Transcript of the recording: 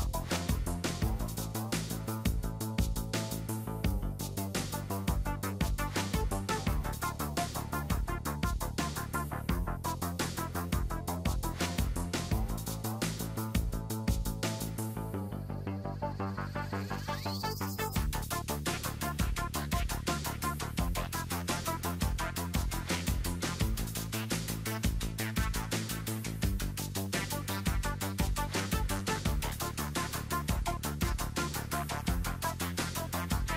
(no speech)